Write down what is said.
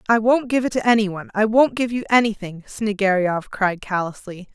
I won't give it to anyone. I won't give you anything, Snegiryov cried callously.